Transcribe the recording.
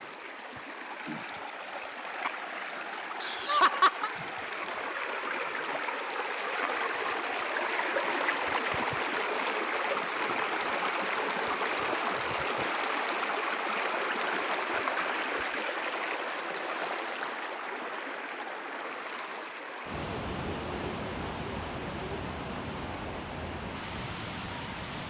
(no speech)